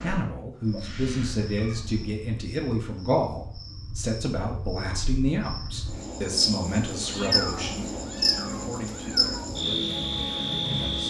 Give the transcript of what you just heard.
Hannibal, whose business it is to get into Italy from Gaul, sets about blasting the Alps. This momentous revolution, according to